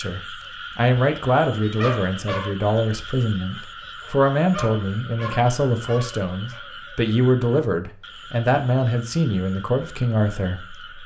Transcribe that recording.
I am right glad of your deliverance out of your dolorous imprisonment. For a man told me in the Castle of 4 Stones that ye were delivered, and that man had seen you in the court of King Arthur.